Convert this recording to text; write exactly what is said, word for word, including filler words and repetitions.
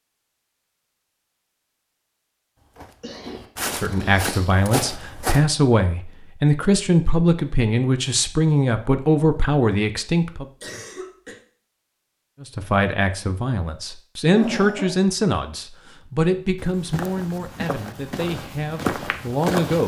Certain acts of violence pass away, and the Christian public opinion which is springing up would overpower the extinct public justified acts of violence in churches and synods. But it becomes more and more evident that they have long ago